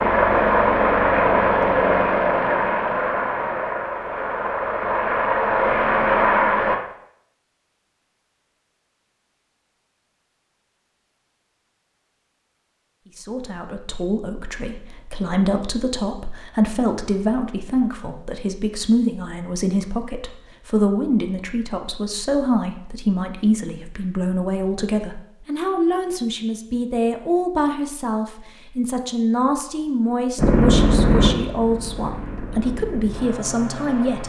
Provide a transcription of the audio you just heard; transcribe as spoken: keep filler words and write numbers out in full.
He sought out a tall oak tree, climbed up to the top, and felt devoutly thankful that his big smoothing iron was in his pocket, for the wind in the treetops was so high that he might easily have been blown away altogether. And how lonesome she must be there all by herself in such a nasty, moist, mushy, squishy old swamp. And he couldn't be here for some time yet